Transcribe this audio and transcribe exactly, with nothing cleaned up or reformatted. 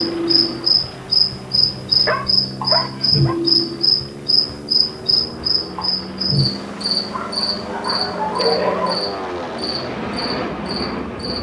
(no speech)